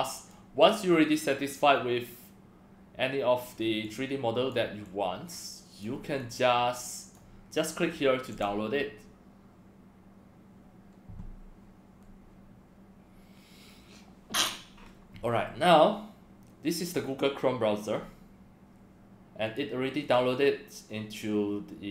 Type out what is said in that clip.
Once you're already satisfied with any of the 3D model that you want, you can just click here to download it. Alright, now this is the Google Chrome browser, and it already downloaded into